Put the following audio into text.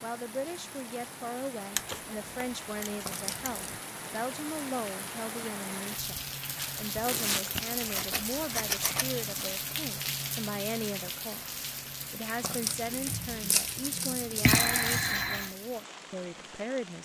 While the British were yet far away and the French were unable to help, Belgium alone held the enemy in check, and Belgium was animated more by the spirit of their king than by any other cause. It has been said in turn that each one of the Allied nations won the war. Military preparedness